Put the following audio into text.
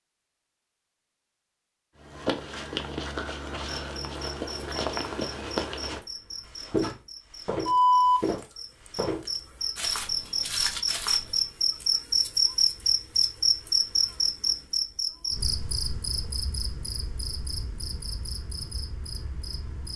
(no speech)